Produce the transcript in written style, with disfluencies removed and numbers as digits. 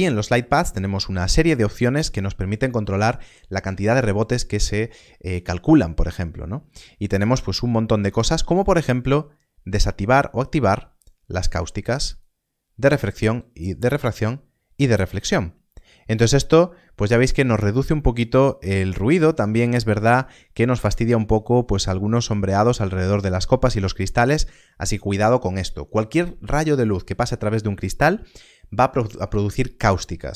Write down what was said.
Y en los slide paths tenemos una serie de opciones que nos permiten controlar la cantidad de rebotes que se calculan, por ejemplo, ¿no? Y tenemos pues un montón de cosas, como por ejemplo desactivar o activar las cáusticas de refracción y de reflexión. Entonces esto, pues ya veis que nos reduce un poquito el ruido. También es verdad que nos fastidia un poco pues algunos sombreados alrededor de las copas y los cristales, así cuidado con esto. Cualquier rayo de luz que pase a través de un cristal va a producir cáusticas.